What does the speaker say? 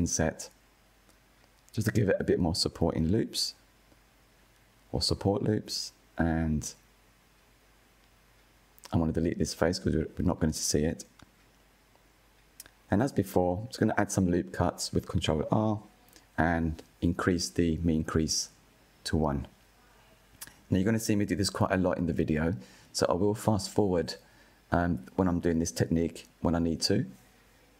set, just to give it a bit more supporting loops or support loops. And I want to delete this face because we're not going to see it. And as before, I'm just going to add some loop cuts with Ctrl R and increase the mean increase to 1. Now you're going to see me do this quite a lot in the video, so I will fast forward when I'm doing this technique when I need to.